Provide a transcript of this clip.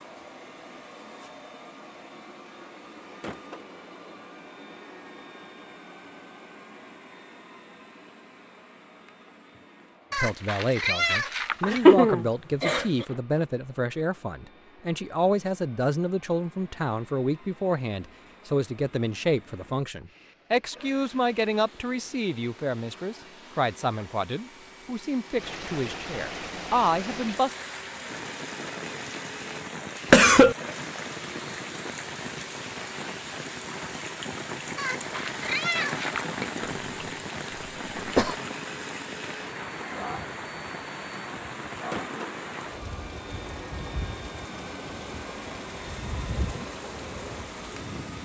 Pilt's valet tells me, Mrs. Rockerbilt gives a tea for the benefit of the Fresh Air Fund, and she always has a dozen of the children from town for a week beforehand so as to get them in shape for the function. "Excuse my getting up to receive you, fair mistress," cried Simon Quadden, who seemed fixed to his chair. "I have been